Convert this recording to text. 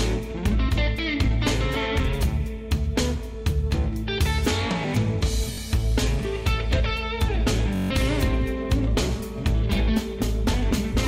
(no speech)